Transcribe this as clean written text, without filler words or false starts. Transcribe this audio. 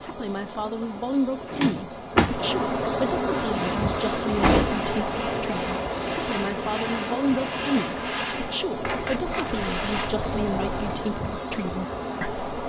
Happily, my father was Bolingbroke's enemy. Sure, but does not believe he was justly and tainted treated. Happily, my father was Bolingbroke's enemy. Sure, but does not believe he was justly and rightfully tainted with treason.